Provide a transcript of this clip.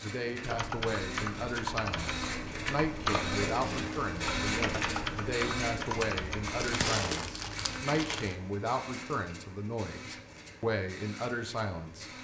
The day passed away in utter silence. Night came without return to the noise. The day passed away in utter silence. Night came without recurrence of the noise. Away in utter silence.